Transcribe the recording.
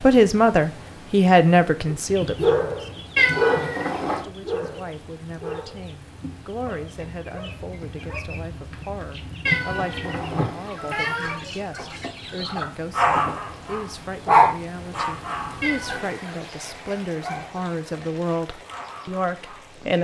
But his mother, he had never concealed it from her, to which his wife would never attain. Glories that had unfolded against a life of horror, a life even more horrible than he had guessed. There was no ghost in it. He was frightened at reality. He was frightened at the splendors and horrors of the world. York,